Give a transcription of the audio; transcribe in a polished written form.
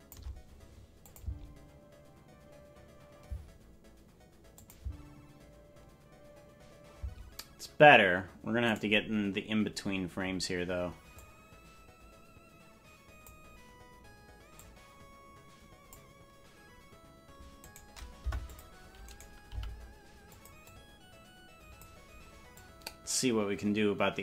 It's better. We're gonna have to get in the in-between frames here, though. See what we can do about the